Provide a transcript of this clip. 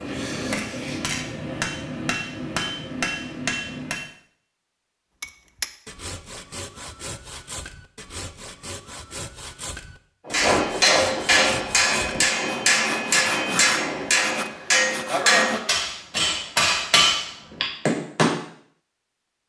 (no speech)